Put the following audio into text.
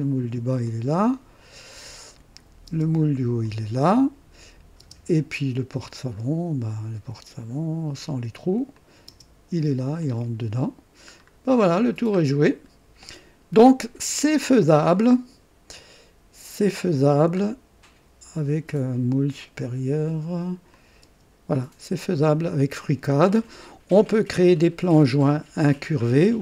Le moule du bas, il est là. Le moule du haut, il est là. Et puis le porte-savon, le porte-savon sans les trous, il est là, il rentre dedans. Voilà, le tour est joué. Donc c'est faisable avec un moule supérieur. Voilà, c'est faisable avec FreeCAD. On peut créer des plans joints incurvés